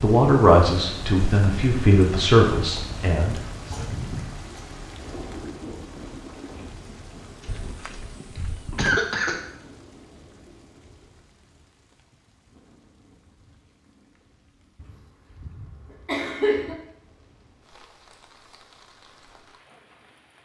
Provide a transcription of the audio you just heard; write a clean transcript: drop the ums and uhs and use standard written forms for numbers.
The water rises to within a few feet of the surface and